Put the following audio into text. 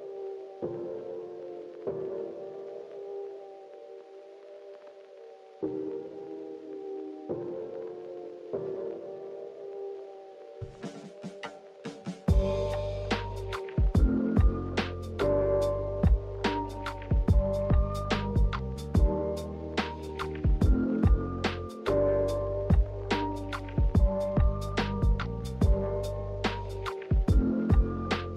(no speech)